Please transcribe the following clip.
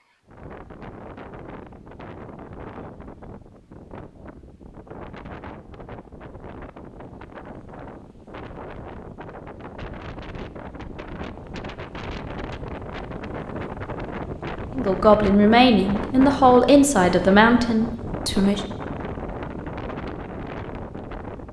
Single goblin remaining in the hole inside of the mountain.